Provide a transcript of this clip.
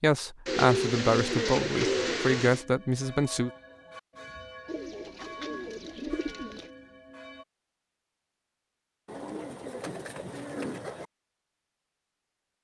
Yes, answered the barrister boldly, for he guessed that Mrs. Bensusan